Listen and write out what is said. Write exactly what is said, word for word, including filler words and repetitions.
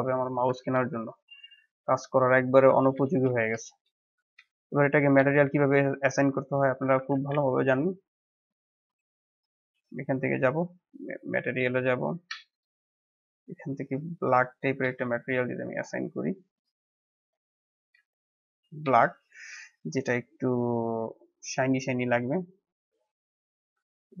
হবে আমার মাউস কেনার জন্য, কাজ করার একবারে অনুপযোগী হয়ে গেছে। এবার এটাকে ম্যাটেরিয়াল কিভাবে অ্যাসাইন করতে হয় আপনারা খুব ভালোভাবে জানেন। এখান থেকে যাব, ম্যাটেরিয়ালে যাব, এখান থেকে ব্ল্যাক টাইপের একটা ম্যাটেরিয়াল যদি আমি অ্যাসাইন করি, ব্ল্যাক, যেটা একটু শাইনি শাইনি লাগবে,